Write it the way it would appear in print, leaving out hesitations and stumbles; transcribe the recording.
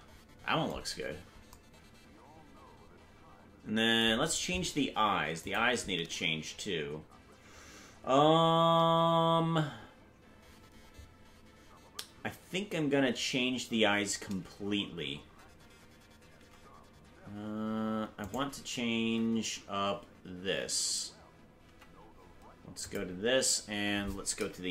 That one looks good. And then let's change the eyes. The eyes need to change too. I think I'm gonna change the eyes completely. I want to change up this. Let's go to this, and let's go to the